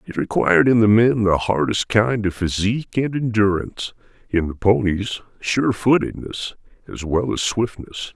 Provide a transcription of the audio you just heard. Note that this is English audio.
It required in the men the hardest kind of physique and endurance, in the ponies sure-footedness as well as swiftness.